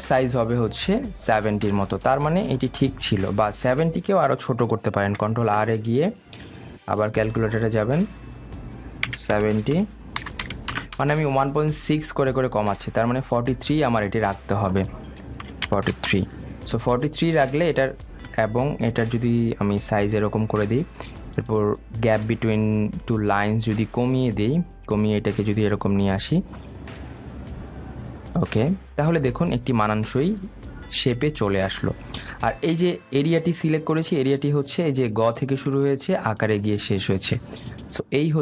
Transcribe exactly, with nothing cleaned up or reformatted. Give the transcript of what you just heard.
Size হবে হচ্ছে সেভেন্টির মতো, তার মানে এটি ঠিক ছিল, বা সেভেন্টিকেও আরও ছোট করতে পারেন। কন্ট্রোল আর এ গিয়ে আবার ক্যালকুলেটরে যাবেন, সেভেন্টি মানে আমি ওয়ান পয়েন্ট সিক্স করে করে কমাচ্ছি, তার মানে ফর্টি থ্রি আমার এটি রাখতে হবে, forty three. So forty three রাখলে এটার এবং এটার যদি আমি সাইজ এরকম করে দিই, এরপর গ্যাপ বিটুইন টু লাইন্স যদি কমিয়ে দিই, কমিয়ে এটাকে যদি এরকম নিয়ে আসি, ওকে, তাহলে দেখুন একটি মানানসই শেপে চলে আসলো। আর এই যে এরিয়াটি সিলেক্ট করেছি, এরিয়াটি হচ্ছে এই যে গ থেকে শুরু হয়েছে, আকারে গিয়ে শেষ হয়েছে। সো এই